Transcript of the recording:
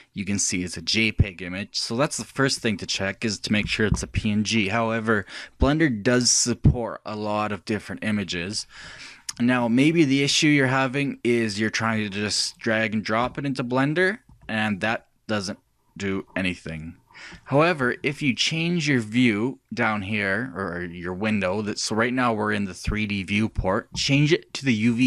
you can see it's a JPEG image. So that's the first thing to check, is to make sure it's a PNG. However, Blender does support a lot of different images. Now, maybe the issue you're having is you're trying to just drag and drop it into Blender, and that doesn't do anything. However, if you change your view down here, or your window, so right now we're in the 3D viewport, change it to the UV